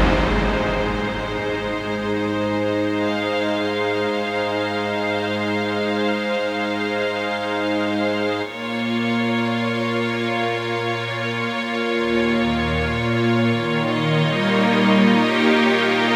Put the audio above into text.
(no speech)